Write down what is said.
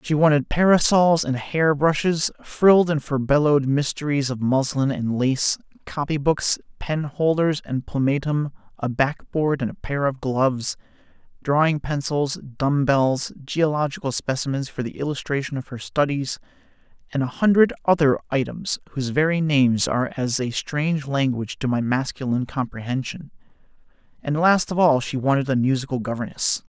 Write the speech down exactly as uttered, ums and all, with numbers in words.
She wanted parasols and hairbrushes, frilled and furbellowed mysteries of muslin and lace, copybooks, pen holders and pomatum, a backboard and a pair of gloves, drawing pencils, dumbbells, geological specimens for the illustration of her studies, and a hundred other items whose very names are as a strange language to my masculine comprehension. And last of all, she wanted a musical governess.